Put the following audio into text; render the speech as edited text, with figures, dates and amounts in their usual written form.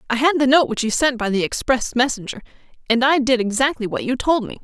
I had the note which you sent by the express messenger, and I did exactly what you told me.